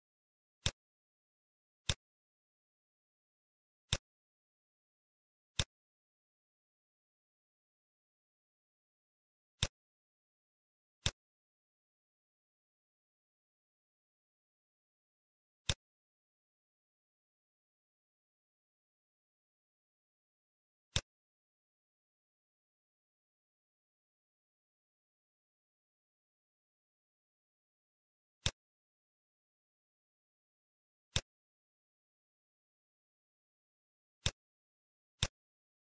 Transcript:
(no speech)